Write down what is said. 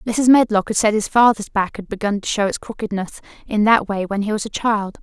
Mrs. Medlock had said his father's back had begun to show its crookedness in that way when he was a child.